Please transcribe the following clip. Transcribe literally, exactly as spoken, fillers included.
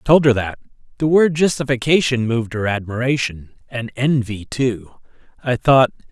Told her that. The word justification moved her admiration, and envy too. I thought,